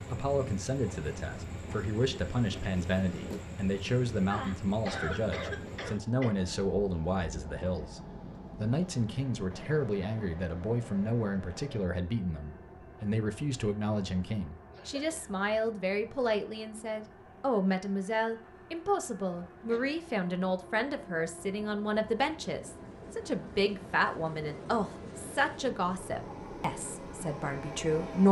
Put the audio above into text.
Apollo consented to the test, for he wished to punish Pan's vanity, and they chose the mountain Tmolus for judge, since no one is so old and wise as the hills. The knights and kings were terribly angry that a boy from nowhere in particular had beaten them, and they refused to acknowledge him king. She just smiled very politely and said, "Oh, mademoiselle, impossible. Marie found an old friend of hers sitting on one of the benches. Such a big fat woman and oh, such a gossip." "Yes," said Barnaby True.